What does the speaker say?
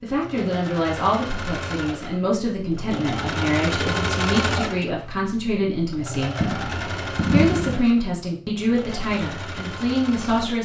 The factor that underlies all the perplexities and most of the contentment of marriage is its unique degree of concentrated intimacy. Here the supreme testing, he drew at the tighter, and flinging the sorceress